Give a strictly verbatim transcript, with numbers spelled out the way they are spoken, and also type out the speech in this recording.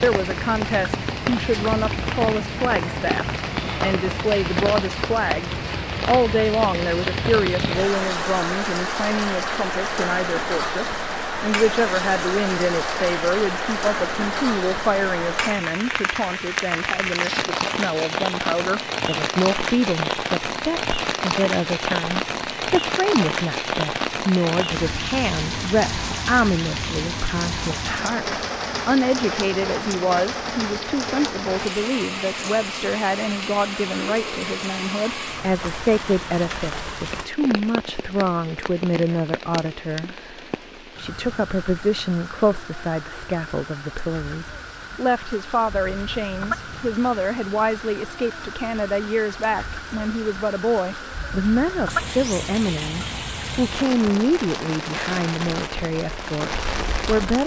There was a contest who should run up the tallest flagstaff and display the broadest flag. All day long there was a furious rolling of drums and twanging of trumpets in either fortress, and whichever had the wind in its favour would keep up a continual firing of cannon to taunt its antagonist with the smell of gunpowder. There was no feeding, but step, as at other times. The frame was not stepped, nor did its hand rest ominously upon his heart. Uneducated as he was, he was too sensible to believe that Webster had any God-given right to his manhood. As the sacred edifice was too much thronged to admit another auditor, she took up her position close beside the scaffold of the pillory. Left his father in chains, his mother had wisely escaped to Canada years back, when he was but a boy. The men of civil eminence, who came immediately behind the military escort, were better